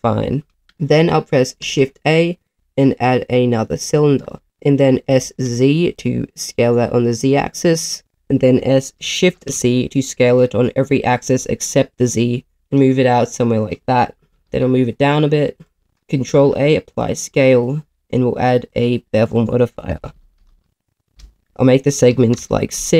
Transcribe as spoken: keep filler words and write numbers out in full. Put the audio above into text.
fine. Then I'll press Shift A and add another cylinder, and then S Z to scale that on the Z axis, and then S Shift C to scale it on every axis except the Z, and move it out somewhere like that. Then I'll move it down a bit, Control A, apply scale, and we'll add a bevel modifier. I'll make the segments like six.